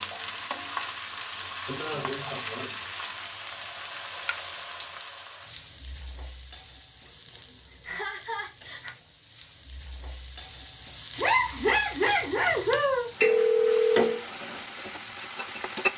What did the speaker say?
(no speech)